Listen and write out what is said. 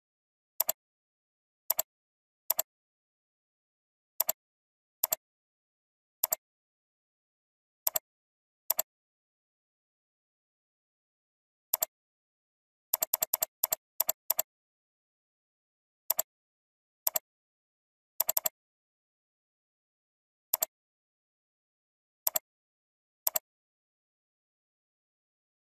(no speech)